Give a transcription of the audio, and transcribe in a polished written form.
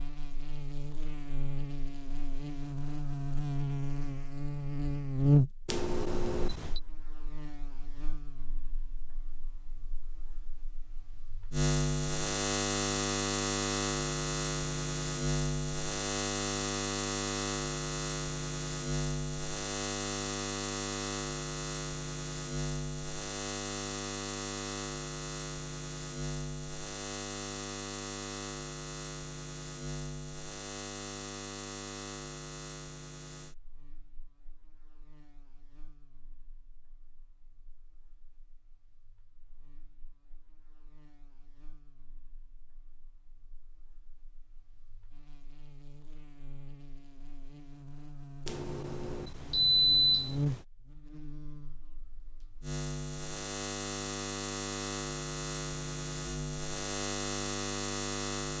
(no speech)